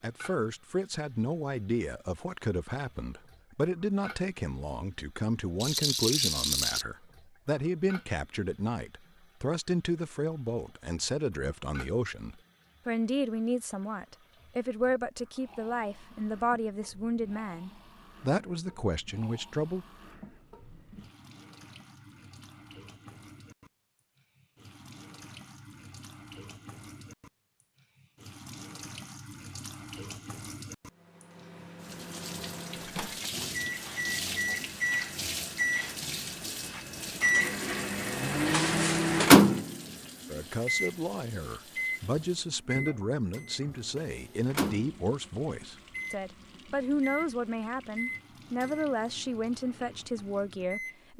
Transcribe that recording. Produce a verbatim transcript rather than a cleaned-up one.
At first, Fritz had no idea of what could have happened, but it did not take him long to come to one conclusion on the matter, that he had been captured at night, thrust into the frail boat, and set adrift on the ocean. For indeed we need somewhat, if it were but to keep the life in the body of this wounded man. That was the question which troubled. Cussed liar, Budge's suspended remnant seemed to say in a deep, hoarse voice. Said, but who knows what may happen? Nevertheless, she went and fetched his war gear,